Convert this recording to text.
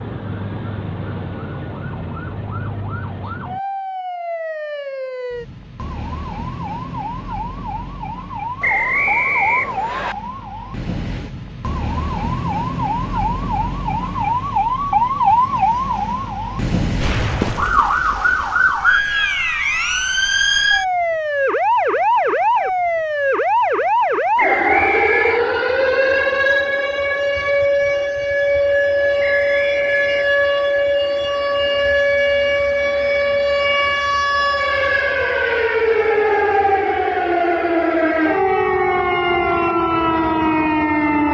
(no speech)